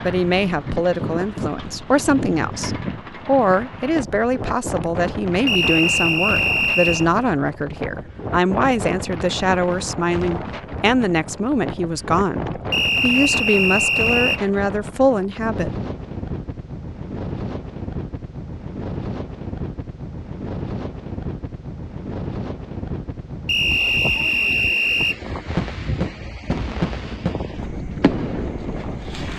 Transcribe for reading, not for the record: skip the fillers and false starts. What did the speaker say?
but he may have political influence or something else. Or it is barely possible that he may be doing some work that is not on record here. I'm wise, answered the shadower, smiling, and the next moment he was gone. He used to be muscular and rather full in habit.